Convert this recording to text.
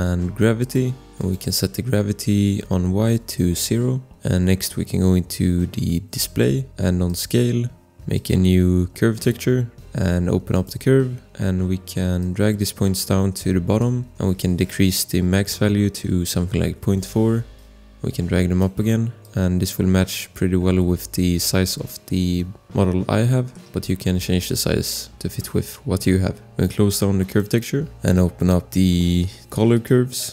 and gravity, and we can set the gravity on Y to 0. And next we can go into the display and on scale, make a new curve texture and open up the curve, and we can drag these points down to the bottom, and we can decrease the max value to something like 0.4. We can drag them up again, and this will match pretty well with the size of the model I have, but you can change the size to fit with what you have. We can close down the curve texture and open up the color curves,